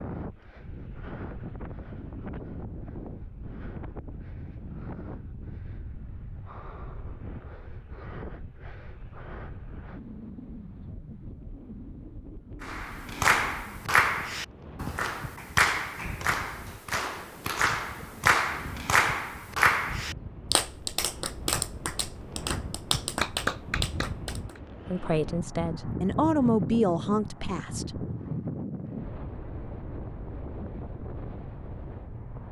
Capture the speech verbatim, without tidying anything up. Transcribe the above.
And pray it instead. An automobile honked past.